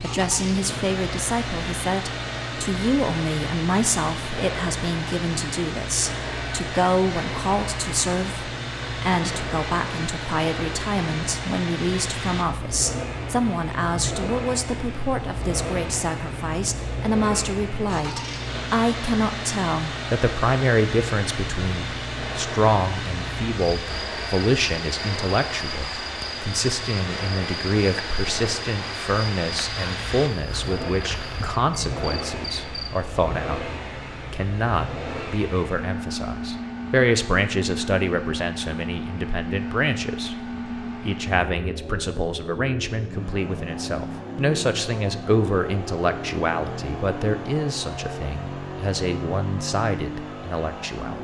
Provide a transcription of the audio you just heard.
Addressing his favorite disciple, he said, "To you only and myself it has been given to do this, to go when called to serve, and to go back into quiet retirement when released from office." Someone asked what was the purport of this great sacrifice, and the master replied, "I cannot tell." That the primary difference between strong and feeble volition is intellectual, consisting in the degree of persistent firmness and fullness with which consequences are thought out, cannot be overemphasized. Various branches of study represent so many independent branches, each having its principles of arrangement complete within itself. No such thing as over-intellectuality, but there is such a thing as a one-sided intellectuality.